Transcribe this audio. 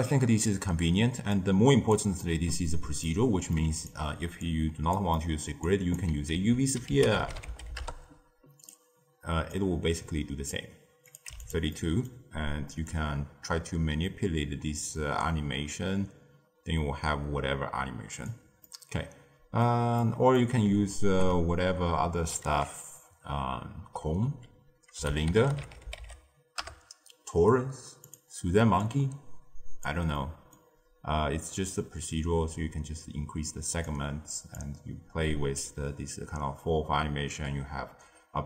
I think this is convenient, and more importantly, this is a procedural, which means if you do not want to use a grid, you can use a UV sphere. It will basically do the same. 32, and you can try to manipulate this animation, then you will have whatever animation. Okay, or you can use whatever other stuff, cone, cylinder, torus, Susan monkey, I don't know. It's just a procedural, so you can just increase the segments and you play with this kind of full animation. You have